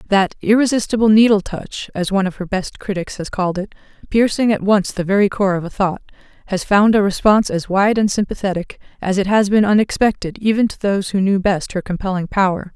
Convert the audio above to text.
That irresistible needle touch, as one of her best critics has called it, piercing at once the very core of a thought, has found a response as wide and sympathetic as it has been unexpected even to those who knew best her compelling power.